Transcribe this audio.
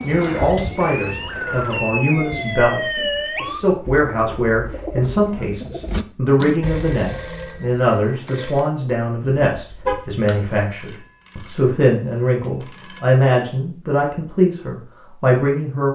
Nearly all spiders have a voluminous belt, a silk warehouse where, in some cases, the rigging of the net, and in others, the swan's down of the nest, is manufactured. So thin and wrinkled, I imagine that I can please her by bringing her